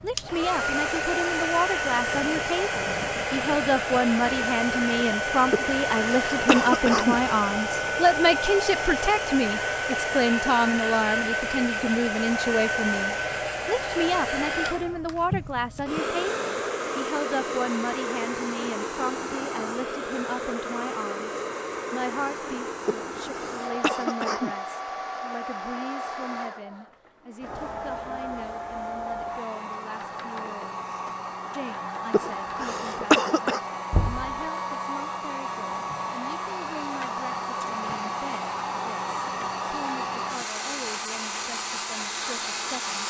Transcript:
Lift me up, and I can put him in the water glass on your table." He held up one muddy hand to me, and promptly I lifted him up into my arms. "Let my kinship protect me!" exclaimed Tom in alarm, and he pretended to move an inch away from me. "Lift me up, and I can put him in the water glass on your table." He held up one muddy hand to me, and promptly I lifted him up into my arms. My heart beat so it shook the lace on my breast, like a breeze from heaven, as he took the high note and then let it go on the last few words. "Jane," I said, looking past the host, "my health is not very good, and you can bring my breakfast to me in bed. This home of the heart always runs breakfast on the stroke of 7.